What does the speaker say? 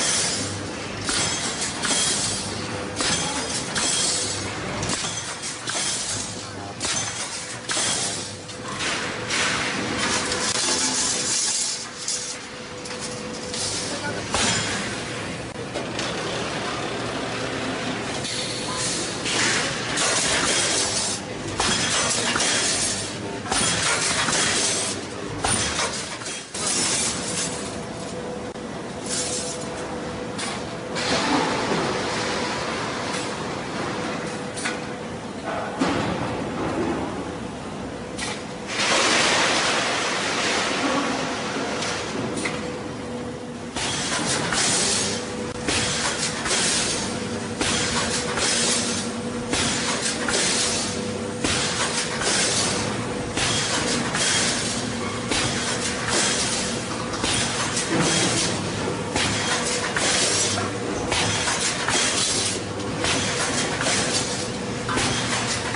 (no speech)